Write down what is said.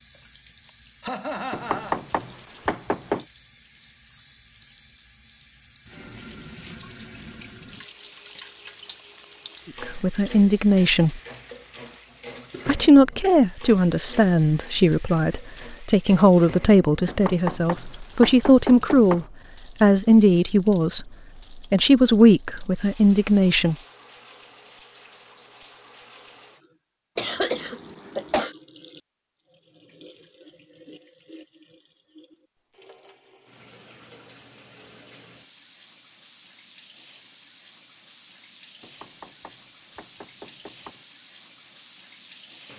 With her indignation. "I do not care to understand," she replied, taking hold of the table to steady herself, for she thought him cruel, as indeed he was, and she was weak with her indignation.